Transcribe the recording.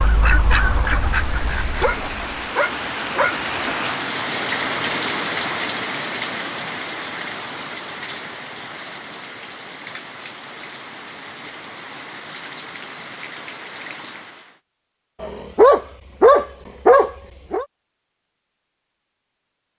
(no speech)